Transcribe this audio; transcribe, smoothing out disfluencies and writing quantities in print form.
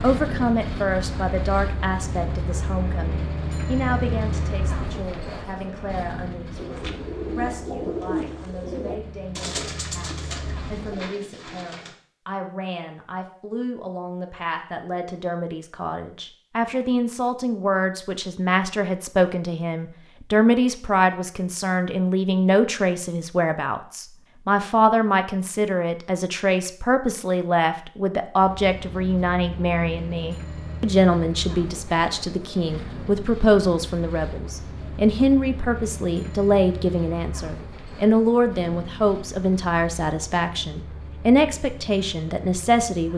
Overcome at first by the dark aspect of this homecoming, he now began to taste the joy of having Clara under his wing, rescued alive from those vague dangers of the past and from the recent peril. I flew along the path that led to Dermody's cottage. After the insulting words which his master had spoken to him, Dermody's pride was concerned in leaving no trace of his whereabouts. My father might consider it as a trace purposely left with the object of reuniting Mary and me. The gentlemen should be dispatched to the king with proposals from the rebels, and Henry purposely delayed giving an answer, and allured them with hopes of entire satisfaction, an expectation that necessity